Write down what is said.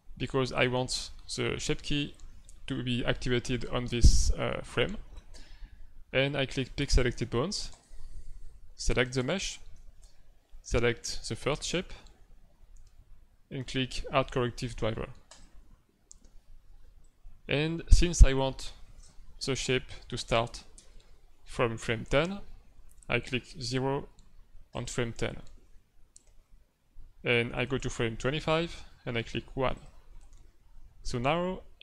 because I want the shape key to be activated on this frame. And I click Pick Selected Bones, select the mesh, select the first shape, and click Add Corrective Driver. And since I want the shape to start from frame 10, I click 0 on frame 10. And I go to frame 25 and I click 1. So now